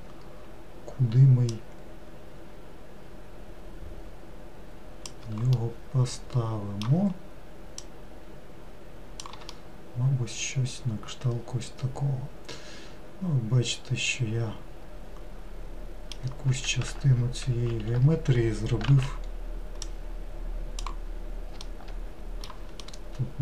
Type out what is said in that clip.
Куди ми його поставимо? Мабуть, щось на кшталт ось такого. Ну, ви бачите, що я якусь частину цієї геометрії зробив тут